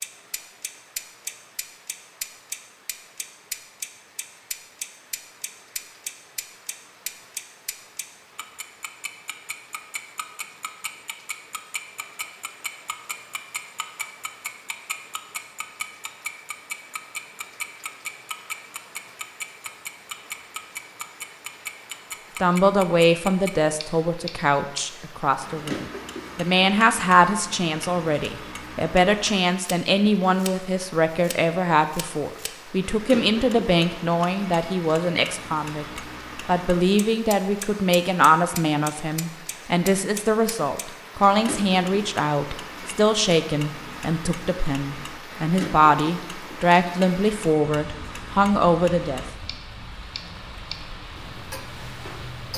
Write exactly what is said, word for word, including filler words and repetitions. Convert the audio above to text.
Stumbled away from the desk towards a couch across the room. The man has had his chance already, a better chance than anyone with his record ever had before. We took him into the bank knowing that he was an ex-convict, but believing that we could make an honest man of him. And this is the result. Carling's hand reached out, still shaken, and took the pen, and his body, dragged limply forward, hung over the desk.